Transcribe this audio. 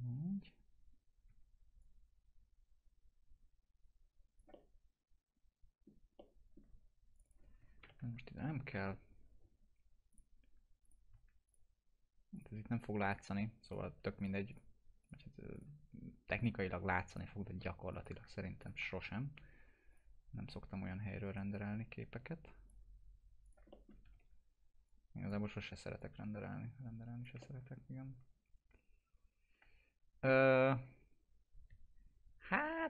4. Most ide nem kell. Ez itt nem fog látszani, szóval tök mindegy. Technikailag látszani fog, de gyakorlatilag szerintem sosem. Nem szoktam olyan helyről renderelni képeket. Igazából sose szeretek renderelni. Renderelni se szeretek, igen. Hát